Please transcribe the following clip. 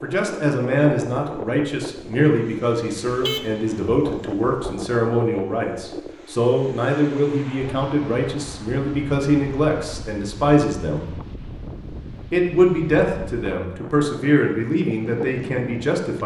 For just as a man is not righteous merely because he serves and is devoted to works and ceremonial rites, so neither will he be accounted righteous merely because he neglects and despises them. It would be death to them to persevere in believing that they can be justified